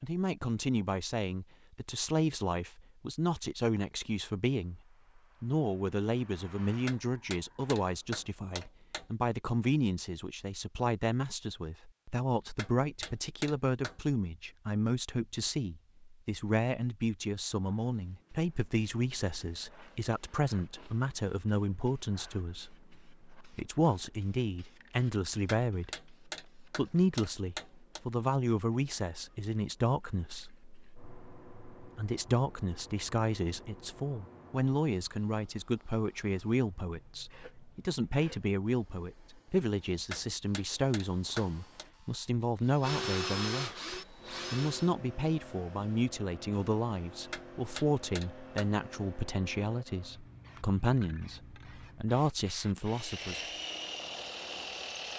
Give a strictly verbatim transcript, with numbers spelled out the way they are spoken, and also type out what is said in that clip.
And he might continue by saying that a slave's life was not its own excuse for being, nor were the labours of a million drudges otherwise justified than by the conveniences which they supplied their masters with. Thou art the bright particular bird of plumage I most hope to see this rare and beauteous summer morning. The shape of these recesses is at present a matter of no importance to us. It was, indeed, endlessly varied, but needlessly, for the value of a recess is in its darkness, and its darkness disguises its form. When lawyers can write as good poetry as real poets, it doesn't pay to be a real poet. Privileges the system bestows on some must involve no outrage on the rest, and must not be paid for by mutilating other lives or thwarting their natural potentialities. Companions, and artists and philosophers